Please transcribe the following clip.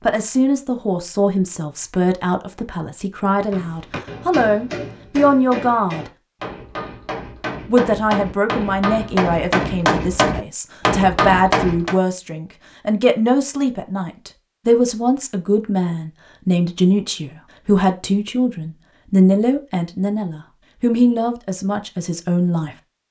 But as soon as the horse saw himself spurred out of the palace, he cried aloud, "Hullo! Be on your guard! Would that I had broken my neck ere I ever came to this place, to have bad food, worse drink, and get no sleep at night." There was once a good man named Jannuccio, who had 2 children, Nanillo and Nanella, whom he loved as much as his own life.